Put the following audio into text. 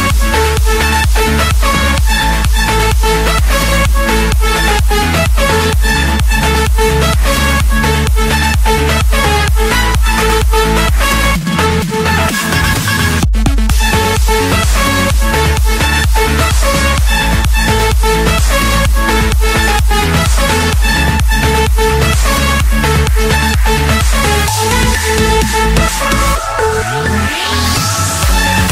(no speech)